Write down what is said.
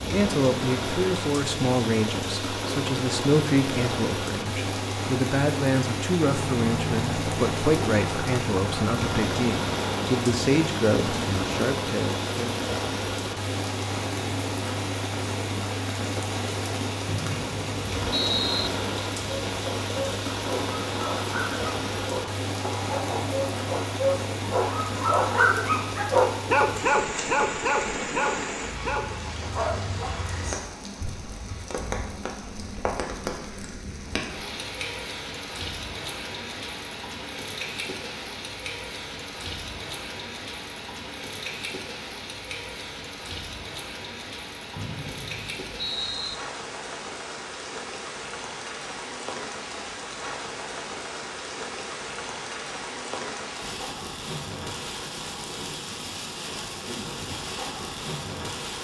Antelope need 3 or 4 small ranges, such as the Snow Creek Antelope Range, where the badlands are too rough for ranchmen, but quite right for antelopes and other big game, with the sage grouse and the sharp-tailed finch.